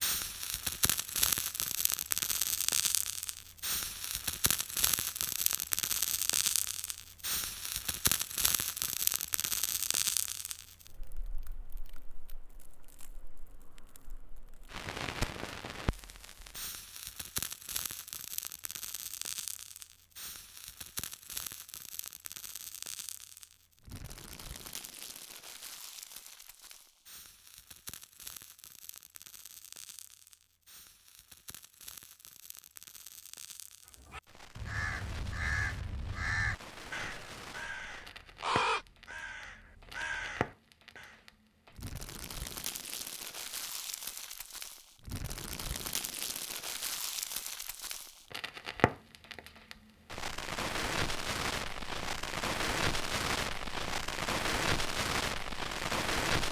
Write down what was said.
(no speech)